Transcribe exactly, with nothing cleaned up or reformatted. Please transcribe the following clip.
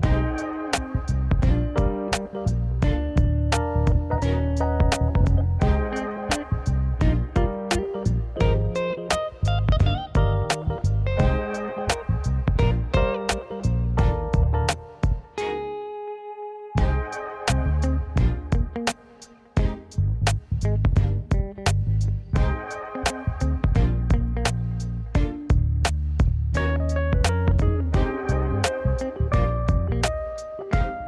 (no speech)